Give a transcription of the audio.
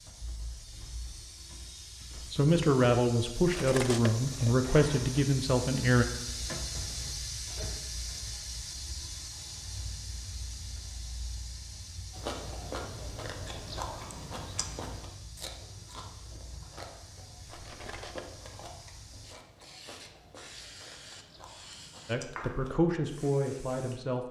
So Mr. Rattle was pushed out of the room and requested to give himself an airing. The precocious boy applied himself